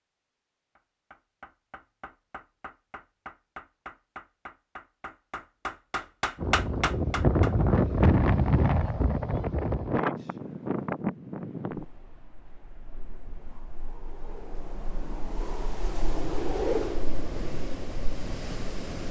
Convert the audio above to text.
(no speech)